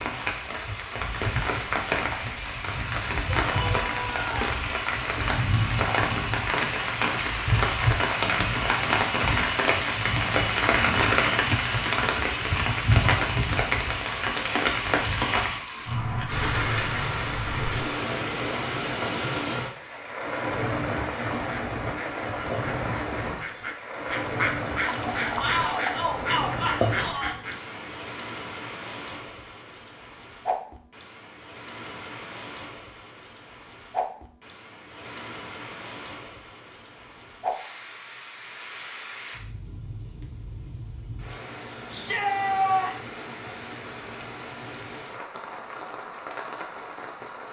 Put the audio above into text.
Shit!